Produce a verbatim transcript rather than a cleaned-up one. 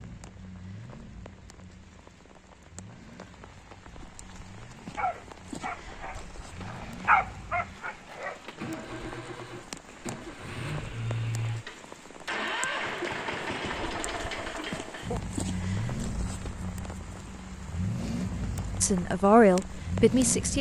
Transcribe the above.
Of Oriel bid me sixty